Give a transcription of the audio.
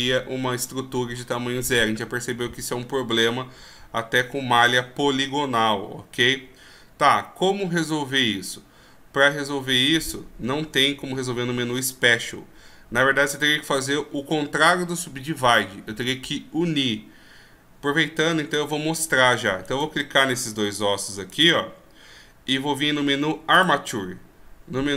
uma estrutura de tamanho zero. A gente já percebeu que isso é um problema até com malha poligonal, ok? Tá, como resolver isso? Para resolver isso, não tem como resolver no menu Special. Na verdade, você teria que fazer o contrário do Subdivide. Eu teria que unir. Aproveitando, então eu vou mostrar já. Então eu vou clicar nesses dois ossos aqui, ó, e vou vir no menu Armature. No menu